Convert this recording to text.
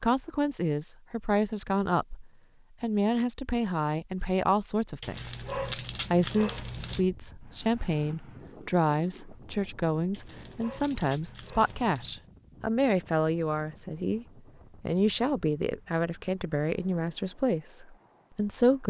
Consequence is, her price has gone up, and man has to pay high and pay all sorts of things. Ices, sweets, champagne, drives, church-goings, and sometimes spot cash. "A merry fellow you are," said he, "and you shall be the Abbot of Canterbury in your master's place." And so